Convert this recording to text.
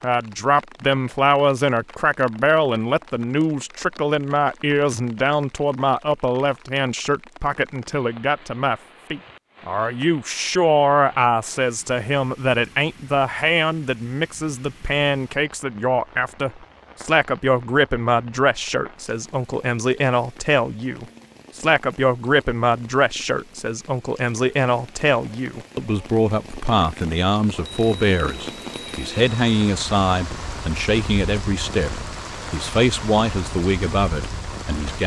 I dropped them flowers in a Cracker Barrel and let the news trickle in my ears and down toward my upper left-hand shirt pocket until it got to my feet. "Are you sure," I says to him, "that it ain't the hand that mixes the pancakes that you're after?" "Slack up your grip in my dress shirt," says Uncle Emsley, "and I'll tell you." "Slack up your grip in my dress shirt," says Uncle Emsley, "and I'll tell you." It was brought up the path in the arms of 4 bearers, his head hanging aside and shaking at every step, his face white as the wig above it, and his